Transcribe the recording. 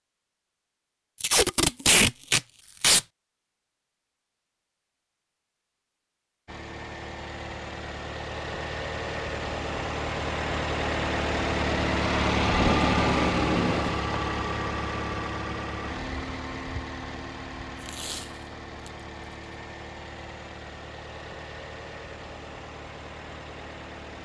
(no speech)